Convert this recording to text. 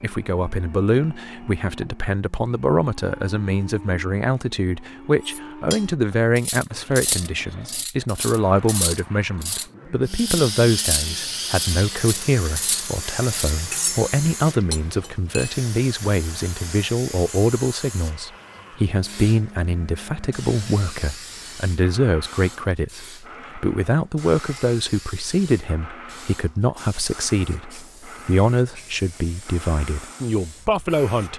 If we go up in a balloon, we have to depend upon the barometer as a means of measuring altitude, which, owing to the varying atmospheric conditions, is not a reliable mode of measurement. But the people of those days had no coherer, or telephone, or any other means of converting these waves into visual or audible signals. He has been an indefatigable worker, and deserves great credit. But without the work of those who preceded him, he could not have succeeded. The honours should be divided. Your buffalo hunt